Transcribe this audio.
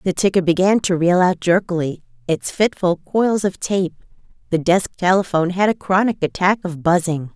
The ticker began to reel out jerkily, its fitful coils of tape. The desk telephone had a chronic attack of buzzing.